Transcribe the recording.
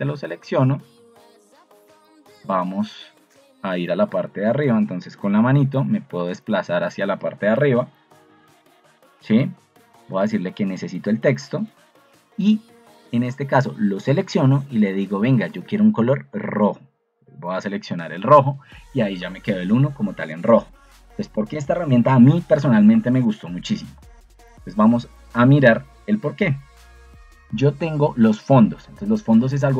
Este lo selecciono. Vamos a ir a la parte de arriba, entonces con la manito me puedo desplazar hacia la parte de arriba, ¿sí? Voy a decirle que necesito el texto y en este caso lo selecciono y le digo, venga, yo quiero un color rojo. Voy a seleccionar el rojo y ahí ya me quedó el 1 como tal en rojo. Pues porque esta herramienta a mí personalmente me gustó muchísimo. Pues vamos a mirar el por qué. Yo tengo los fondos, entonces los fondos es algo